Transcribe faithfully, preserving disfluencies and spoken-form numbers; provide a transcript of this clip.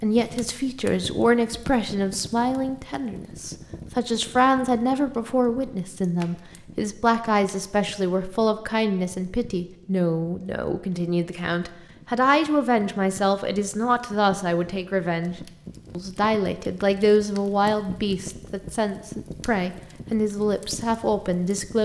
and yet his features wore an expression of smiling tenderness, such as Franz had never before witnessed in them. His black eyes especially were full of kindness and pity. "No, no," continued the Count. "Had I to avenge myself, it is not thus I would take revenge." His eyes dilated like those of a wild beast that scents its prey, and his lips, half open, disclosed